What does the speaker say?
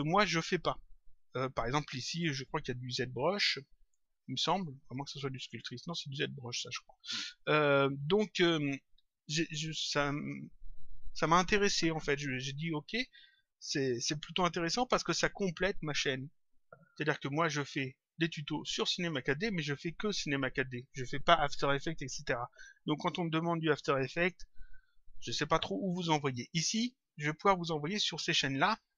moi je fais pas. Par exemple ici, je crois qu'il y a du ZBrush, il me semble, à moins que ce soit du Sculptris. Non, c'est du ZBrush, ça je crois. Donc ça m'a intéressé en fait. J'ai dit ok, c'est plutôt intéressant parce que ça complète ma chaîne. C'est-à-dire que moi je fais des tutos sur Cinema 4D, mais je fais que Cinema 4D. Je fais pas After Effects, etc. Donc quand on me demande du After Effects, je sais pas trop où vous envoyer. Ici, je vais pouvoir vous envoyer sur ces chaînes-là,